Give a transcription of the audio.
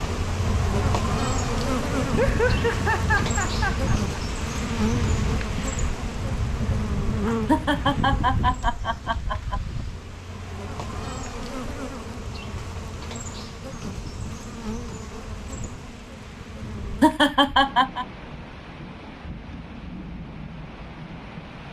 (no speech)